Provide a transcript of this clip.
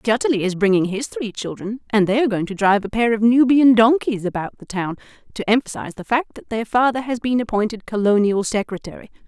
Chatterley is bringing his 3 children, and they are going to drive a pair of Nubian donkeys about the town to emphasize the fact that their father has been appointed colonial secretary.